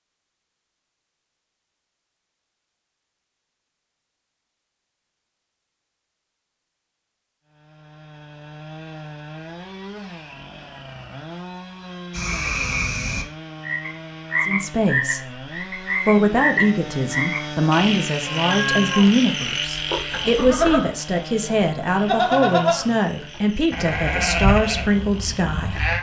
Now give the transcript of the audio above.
In space. For without egotism, the mind is as large as the universe. It was he that stuck his head out of a hole in the snow and peeped up at the star-sprinkled sky.